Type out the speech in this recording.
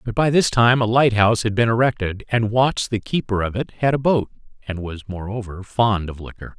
But by this time a lighthouse had been erected, and Watts, the keeper of it, had a boat, and was, moreover, fond of liquor.